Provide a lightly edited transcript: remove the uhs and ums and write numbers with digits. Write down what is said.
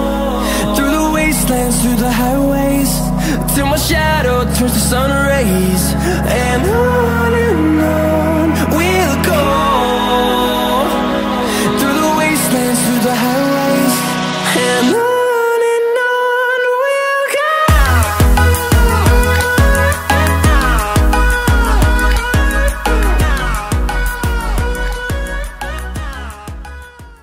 Through the wastelands, through the highways, till my shadow turns to sun rays. And on we'll go. Through the wastelands, through the highways, and on we'll go.